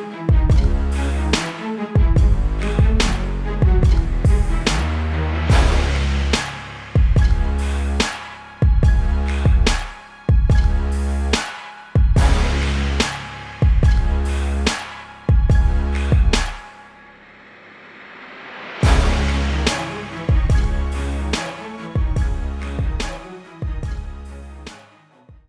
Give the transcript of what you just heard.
(no speech)